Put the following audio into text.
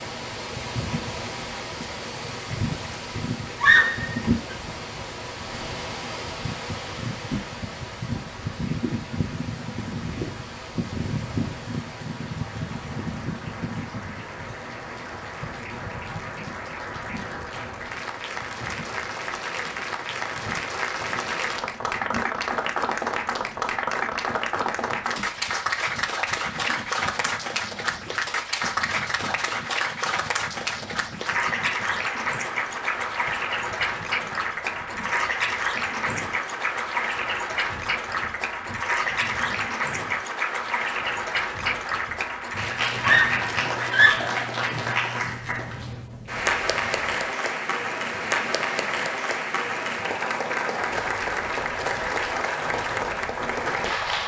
(no speech)